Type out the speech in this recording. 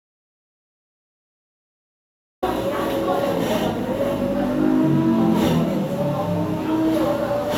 (no speech)